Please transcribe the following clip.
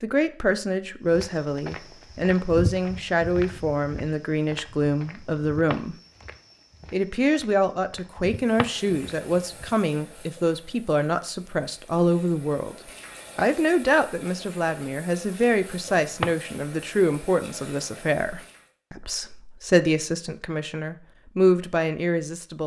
The great personage rose heavily, an imposing, shadowy form in the greenish gloom of the room. It appears we all ought to quake in our shoes at what's coming if those people are not suppressed all over the world. I've no doubt that Mr. Vladimir has a very precise notion of the true importance of this affair. Perhaps, said the Assistant Commissioner, moved by an irresistible